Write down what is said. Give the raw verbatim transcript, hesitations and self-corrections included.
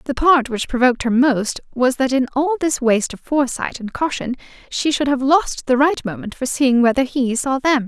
The part which provoked her most was that in all this waste of foresight and caution she should have lost the right moment for seeing whether he saw them.